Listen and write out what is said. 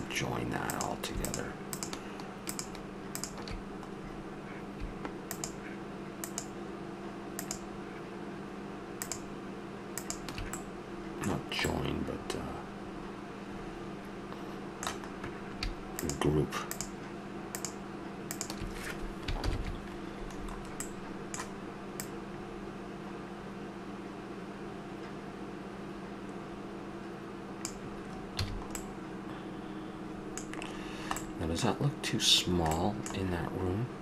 join that all together. Not join, but group. Now, does that look too small in that room?